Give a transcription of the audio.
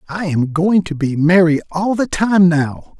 I am going to be merry all the time now.